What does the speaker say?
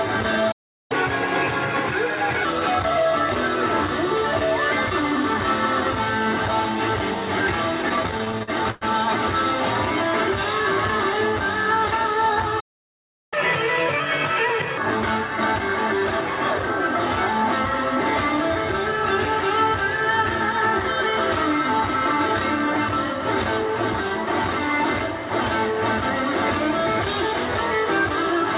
(no speech)